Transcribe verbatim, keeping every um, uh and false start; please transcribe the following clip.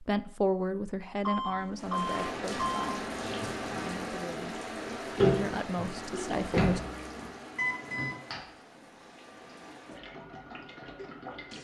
bent forward with her head and arms on the bed close by, doing her utmost to stifle her.